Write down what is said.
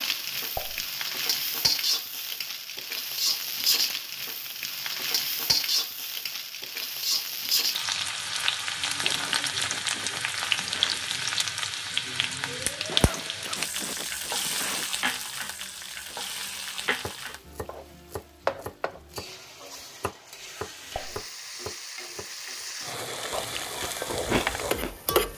(no speech)